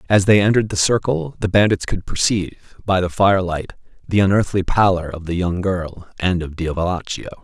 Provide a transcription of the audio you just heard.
As they entered the circle, the bandits could perceive, by the firelight, the unearthly pallor of the young girl and of Diavolaccio.